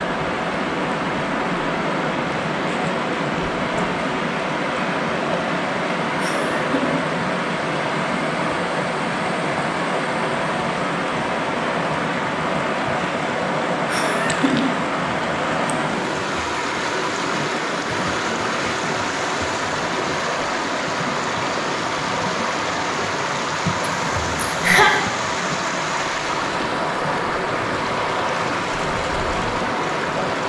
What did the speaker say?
(no speech)